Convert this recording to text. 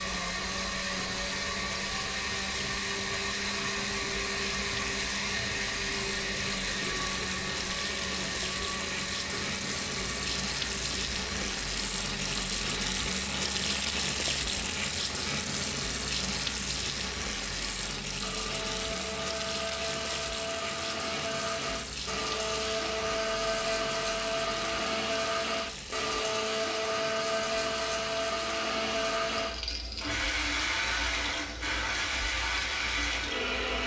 (no speech)